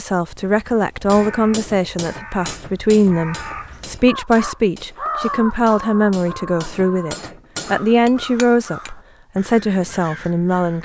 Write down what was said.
herself to recollect all the conversation that had passed between them. Speech by speech, she compelled her memory to go through with it. At the end she rose up and said to herself in a melancholy